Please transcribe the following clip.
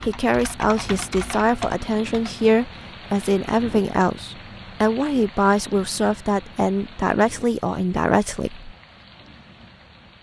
He carries out his desire for attention here as in everything else, and what he buys will serve that end directly or indirectly.